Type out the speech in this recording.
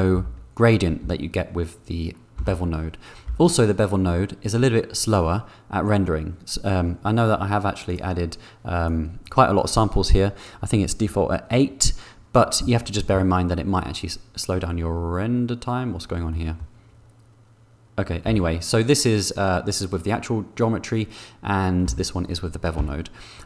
gradient that you get with the bevel node. Also, the bevel node is a little bit slower at rendering. I know that I have actually added quite a lot of samples here. I think it's default at 8, but you have to just bear in mind that it might actually slow down your render time. What's going on here? Okay, anyway, so this is with the actual geometry, and this one is with the bevel node.